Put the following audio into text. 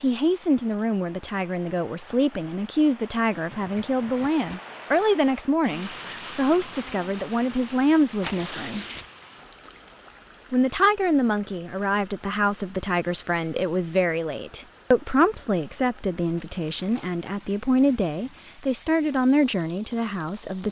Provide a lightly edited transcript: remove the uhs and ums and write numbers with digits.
He hastened to the room where the tiger and the goat were sleeping and accused the tiger of having killed the lamb. Early the next morning, the host discovered that one of his lambs was missing. When the tiger and the monkey arrived at the house of the tiger's friend, it was very late. The goat promptly accepted the invitation, and at the appointed day they started on their journey to the house of the